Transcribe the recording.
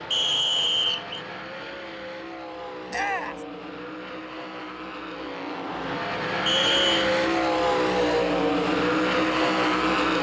(no speech)